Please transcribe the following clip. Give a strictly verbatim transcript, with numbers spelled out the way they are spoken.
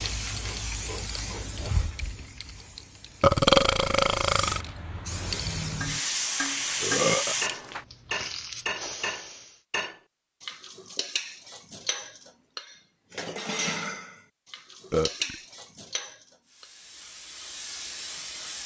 Uh.